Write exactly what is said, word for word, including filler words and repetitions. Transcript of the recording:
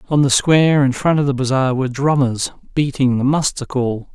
On the square in front of the bazaar were drummers beating the muster call.